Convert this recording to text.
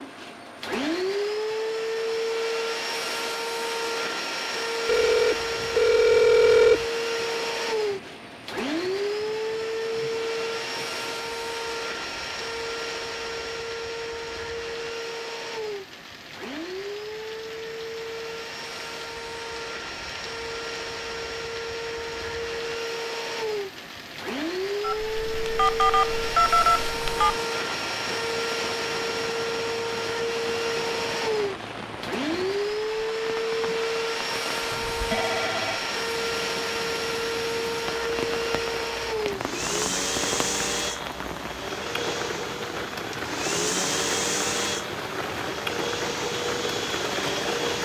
(no speech)